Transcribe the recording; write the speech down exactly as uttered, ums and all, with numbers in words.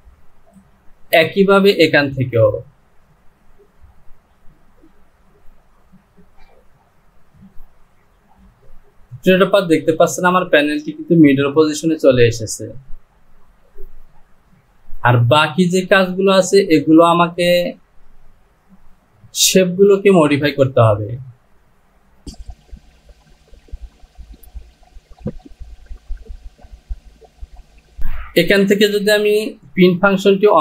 একইভাবে এখান থেকেও দেখতে পাচ্ছেন আমার প্যানেলটি কিন্তু মিডল পজিশনে চলে এসেছে। আর বাকি যে কাজগুলো আছে এগুলো আমাকে শেপগুলোকে মডিফাই করতে হবে। এখান থেকে যদি আমি পিন ফাংশনটি